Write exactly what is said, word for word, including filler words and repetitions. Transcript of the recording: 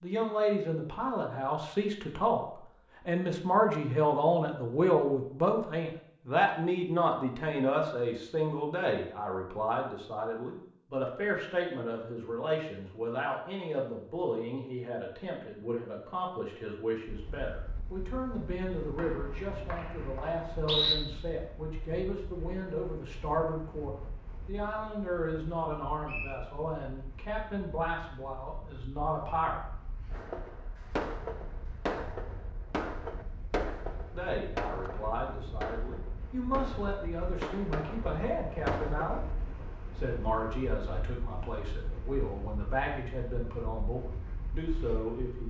The young ladies in the pilot house ceased to talk, and Miss Margie held on at the wheel with both hands. "That need not detain us a single day," I replied, decidedly. But a fair statement of his relations, without any of the bullying he had attempted, would have accomplished his wishes better. We turned the bend of the river just after the last sail had been set, which gave us the wind over the starboard quarter. The Islander is not an armed vessel, and Captain Blastblout is not a pirate. "Day," I replied, decidedly. "You must let the other steamer keep ahead, Captain Alick," said Margie, as I took my place at the wheel, when the baggage had been put on board. "Do so, if you